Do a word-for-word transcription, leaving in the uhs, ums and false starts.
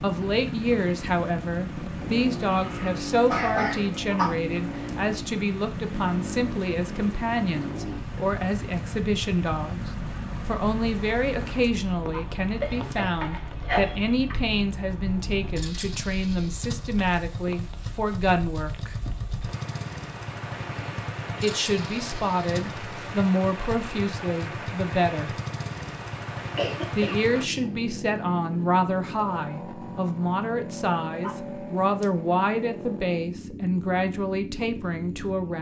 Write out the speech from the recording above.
Of late years, however, these dogs have so far degenerated as to be looked upon simply as companions or as exhibition dogs, for only very occasionally can it be found that any pains has been taken to train them systematically for gun work. It should be spotted, the more profusely the better. The ears should be set on rather high, of moderate size, rather wide at the base and gradually tapering to a